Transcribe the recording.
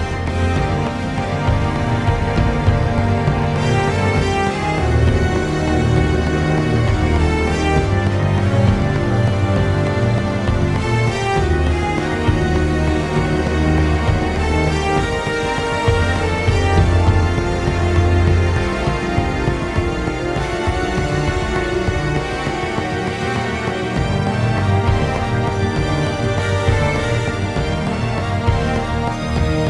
(no speech)